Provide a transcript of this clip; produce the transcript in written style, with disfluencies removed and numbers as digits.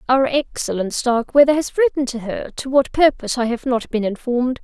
Our excellent Starkweather has written to her, to what purpose I have not been informed,